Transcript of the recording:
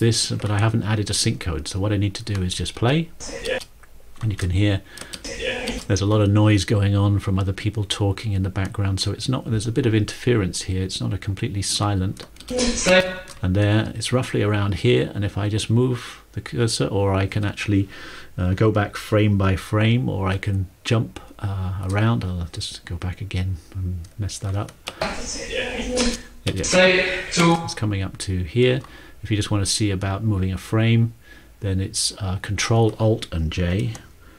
this, but I haven't added a sync code. So what I need to do is just play, and you can hear there's a lot of noise going on from other people talking in the background. So it's not, there's a bit of interference here. It's not a completely silent. And there, it's roughly around here. And if I just move the cursor, or I can actually go back frame by frame, or I can jump around. I'll just go back again and mess that up. It's coming up to here. If you just want to see about moving a frame, then it's Control Alt and J,